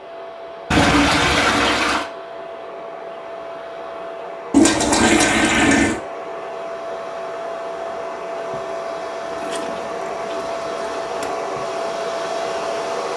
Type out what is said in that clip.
(no speech)